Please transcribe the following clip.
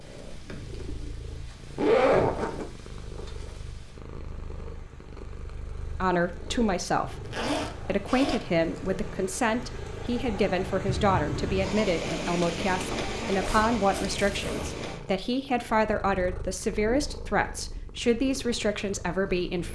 honor to myself. It acquainted him with the consent he had given for his daughter to be admitted at Elmwood Castle, and upon what restrictions, that he had farther uttered the severest threats should these restrictions ever be enforced.